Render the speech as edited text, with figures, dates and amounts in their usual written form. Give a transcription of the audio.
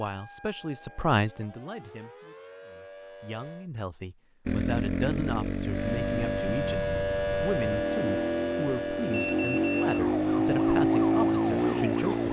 while specially surprised and delighted him with young and healthy, without a dozen officers making up to each of them, women too, who were pleased and flattered that a passing officer should joke with